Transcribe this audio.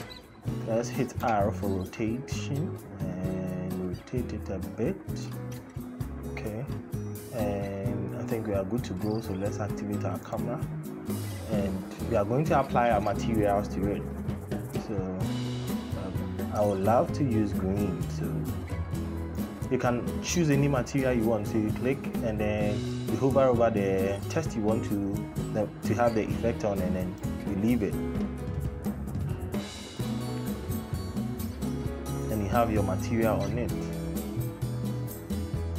Let's hit R for rotation and rotate it a bit. Okay, and I think we are good to go, so let's activate our camera and we are going to apply our materials to it. So I would love to use green, so you can choose any material you want. So you click and then you hover over the text you want to have the effect on, and then you leave it, and you have your material on it.